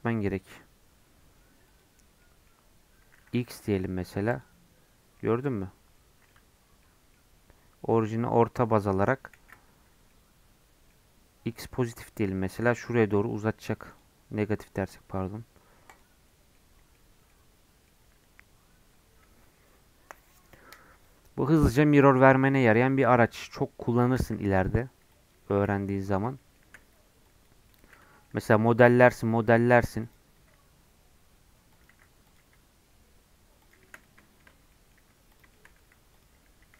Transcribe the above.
Ben gerek. X diyelim mesela. Gördün mü? Orijini orta baz alarak X pozitif diyelim mesela. Şuraya doğru uzatacak. Negatif dersek pardon. Bu hızlıca mirror vermene yarayan bir araç. Çok kullanırsın ileride. Öğrendiğin zaman. Mesela modellersin.